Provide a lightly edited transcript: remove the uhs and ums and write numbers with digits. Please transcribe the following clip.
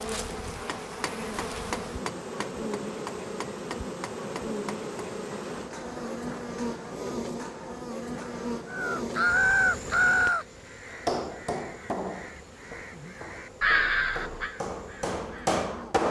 (no speech)